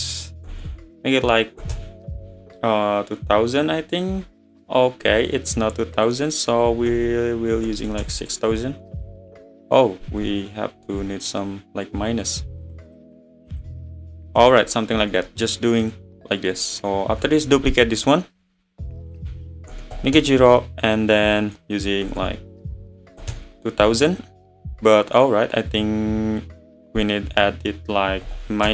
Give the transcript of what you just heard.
make it like 2000, I think. Okay, it's not 2000, so we will using like 6000. Oh, we have to need some like minus. All right, something like that, just doing like this. So after this, duplicate this one, make it 0, and then using like 2000. But all right, I think we need add it like minus